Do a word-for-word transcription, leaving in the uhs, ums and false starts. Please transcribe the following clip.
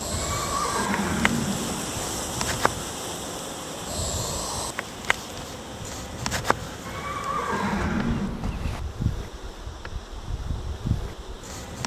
(no speech)